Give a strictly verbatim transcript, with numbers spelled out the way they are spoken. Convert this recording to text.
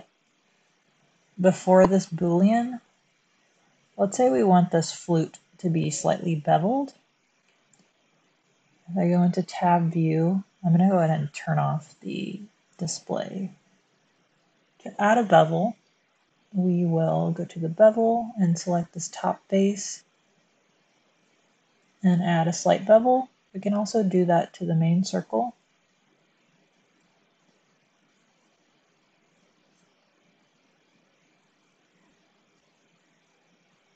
before this Boolean, let's say we want this flute to be slightly beveled. If I go into tab view, I'm going to go ahead and turn off the display. To add a bevel, we will go to the bevel and select this top face and add a slight bevel. We can also do that to the main circle.